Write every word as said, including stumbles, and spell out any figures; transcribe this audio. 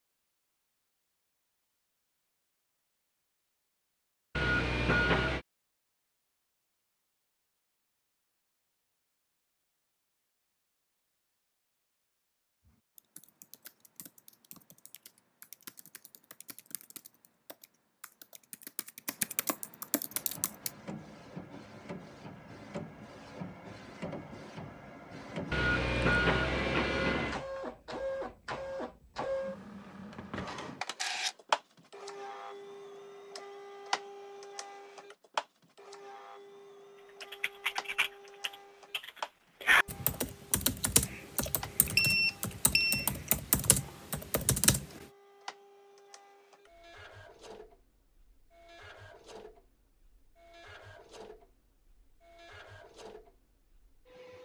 (no speech)